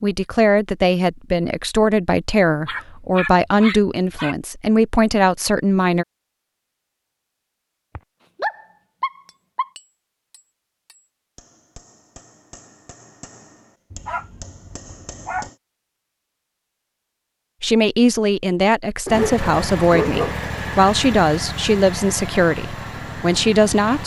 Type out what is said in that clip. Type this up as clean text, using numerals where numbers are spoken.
We declared that they had been extorted by terror or by undue influence, and we pointed out certain minor She may easily, in that extensive house, avoid me. While she does, she lives in security. When she does not,